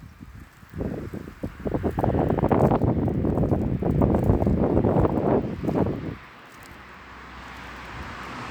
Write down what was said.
(no speech)